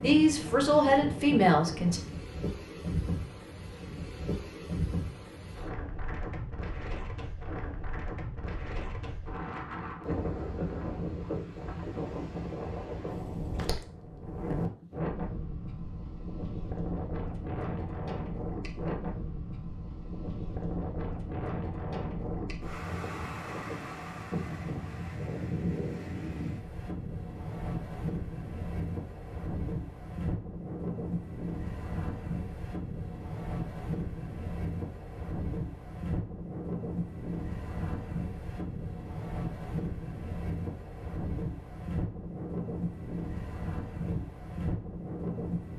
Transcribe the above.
These frizzle-headed females can...